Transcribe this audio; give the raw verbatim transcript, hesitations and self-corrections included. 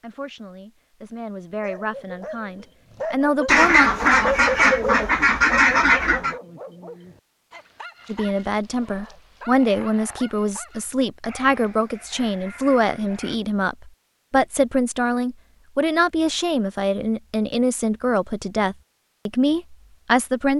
Unfortunately, this man was very rough and unkind, and though the poor monk to be in a bad temper, one day when this keeper was asleep, a tiger broke its chain and flew at him to eat him up. But, said Prince Darling, would it not be a shame if I had an, an innocent girl put to death? Like me? asked the prince.